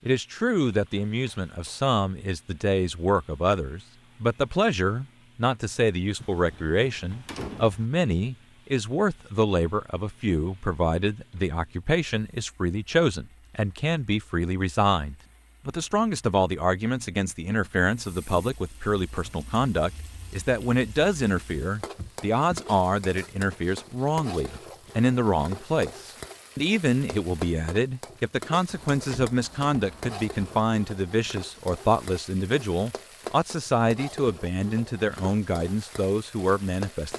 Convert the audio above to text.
It is true that the amusement of some is the day's work of others, but the pleasure, not to say the useful recreation, of many is worth the labor of a few, provided the occupation is freely chosen and can be freely resigned. But the strongest of all the arguments against the interference of the public with purely personal conduct is that when it does interfere, the odds are that it interferes wrongly and in the wrong place. And even, it will be added, if the consequences of misconduct could be confined to the vicious or thoughtless individual, ought society to abandon to their own guidance those who are manifestly